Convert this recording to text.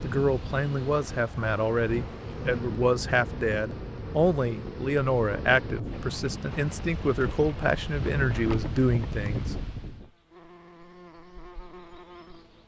The girl plainly was half mad already. Edward was half dead. Only Leonora, active, persistent, instinct with her cold passion of energy, was doing things.